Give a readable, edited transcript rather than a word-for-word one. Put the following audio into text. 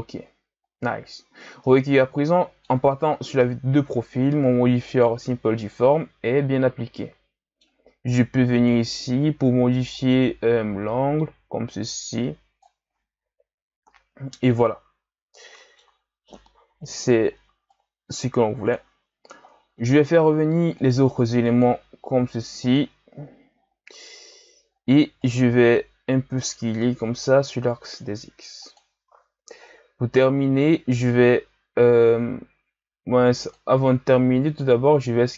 Ok, nice. Requis à présent, en partant sur la vue de profil, mon modifier Simple Deform est bien appliqué. Je peux venir ici pour modifier l'angle, comme ceci. Et voilà. C'est ce que l'on voulait. Je vais faire revenir les autres éléments comme ceci. Et je vais un peu scaler comme ça sur l'axe des X. Pour terminer, je vais... avant de terminer, tout d'abord, je vais